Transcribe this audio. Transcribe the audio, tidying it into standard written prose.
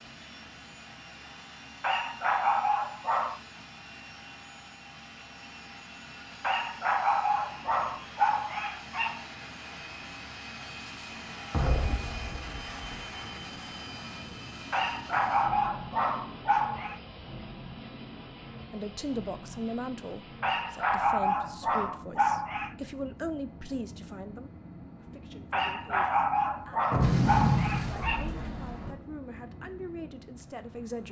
"And a tinder-box on the mantel," said the faint, sweet voice. "If you will only please to find them." A fiction for the occasion. Alice, that rumour had underrated instead of exaggerated.